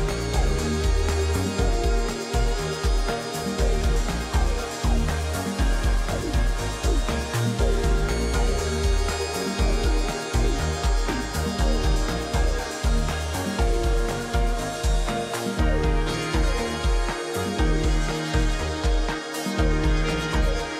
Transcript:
(no speech)